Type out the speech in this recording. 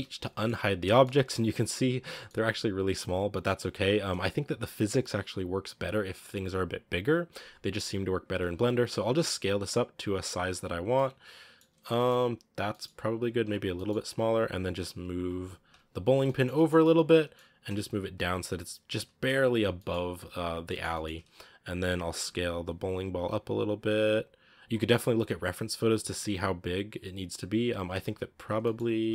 to unhide the objects, and you can see they're actually really small, but that's okay. I think that the physics actually works better if things are a bit bigger. They just seem to work better in Blender. So I'll just scale this up to a size that I want. That's probably good, maybe a little bit smaller, and then just move the bowling pin over a little bit and just move it down so that it's just barely above the alley. And then I'll scale the bowling ball up a little bit. You could definitely look at reference photos to see how big it needs to be. I think that probably